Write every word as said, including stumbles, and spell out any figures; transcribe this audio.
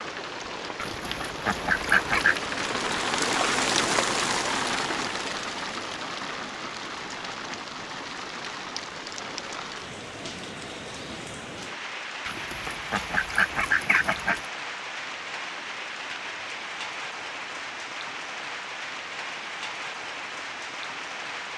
(no speech)